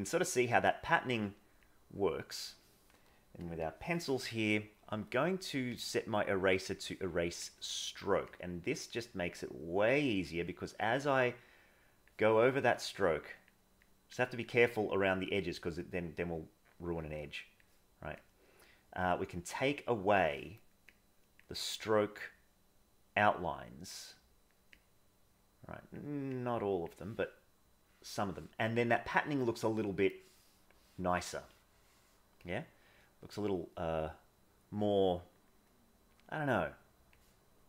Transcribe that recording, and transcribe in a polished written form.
can sort of see how that patterning works. And with our pencils here, I'm going to set my eraser to erase stroke. And this just makes it way easier because as I go over that stroke, just have to be careful around the edges because then we'll ruin an edge, right? We can take away the stroke outlines, right? Not all of them, but some of them. And then that patterning looks a little bit nicer, yeah? Looks a little more, I don't know,